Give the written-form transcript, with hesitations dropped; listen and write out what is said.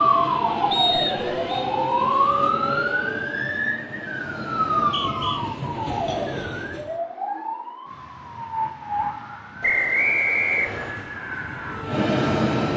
(no speech)